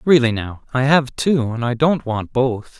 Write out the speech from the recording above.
Really now, I have two and I don't want both.